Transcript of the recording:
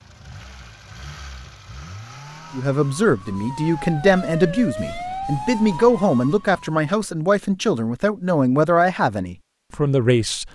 You have observed in me, do you condemn and abuse me, and bid me go home and look after my house and wife and children without knowing whether I have any? From the race